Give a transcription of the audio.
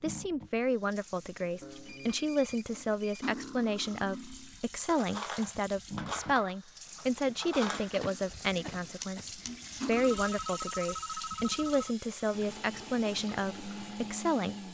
This seemed very wonderful to Grace, and she listened to Sylvia's explanation of excelling instead of spelling, and said she didn't think it was of any consequence. Very wonderful to Grace, and she listened to Sylvia's explanation of excelling